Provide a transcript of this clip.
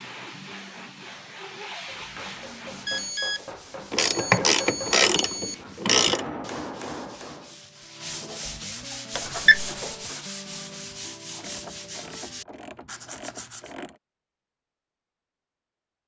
(no speech)